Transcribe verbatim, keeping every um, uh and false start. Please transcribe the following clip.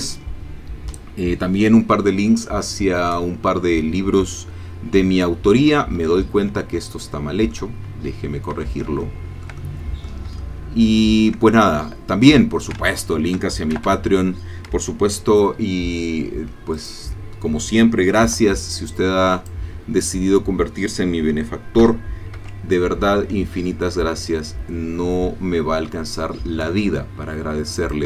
Eh, también un par de links hacia un par de libros de mi autoría. Me doy cuenta que esto está mal hecho, déjeme corregirlo. Y pues nada, también por supuesto link hacia mi Patreon, por supuesto. Y pues como siempre, gracias si usted ha decidido convertirse en mi benefactor. De verdad, infinitas gracias. No me va a alcanzar la vida para agradecerle